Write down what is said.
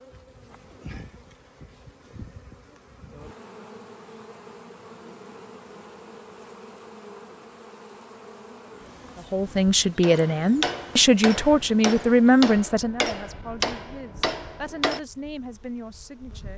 The whole thing should be at an end? Should you torture me with the remembrance that another has called you his, that another's name has been your signature?